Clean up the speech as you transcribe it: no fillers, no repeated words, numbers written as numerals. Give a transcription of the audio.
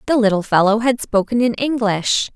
The little fellow had spoken in English.